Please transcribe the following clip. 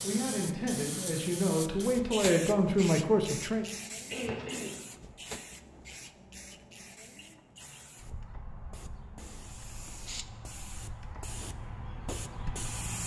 We had intended, as you know, to wait till I had gone through my course of training.